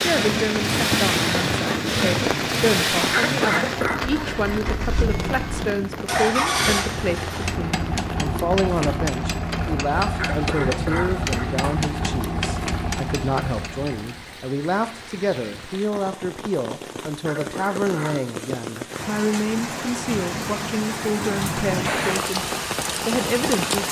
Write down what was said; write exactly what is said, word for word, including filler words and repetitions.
Here the Germans sat down alongside the table, Bonaparte on the other, each one with a couple of flat stones before him and the plate between them. And falling on a bench, he laughed until the tears ran down his cheeks. I could not help joining, and we laughed together, peal after peal, until the tavern rang again. I remained concealed, watching the full-grown pair of children. They had evidently